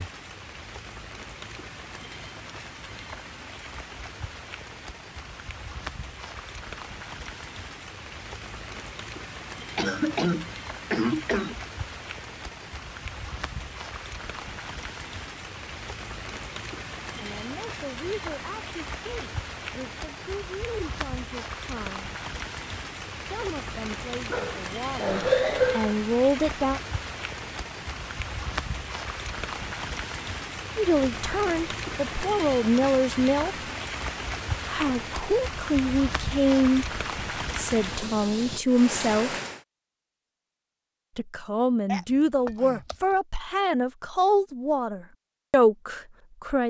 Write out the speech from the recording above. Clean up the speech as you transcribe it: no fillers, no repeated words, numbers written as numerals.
And rolled it down until he turned the poor old miller's mill. How quickly we came, said Tommy to himself, to come and do the work for a pan of cold water. Joke, cried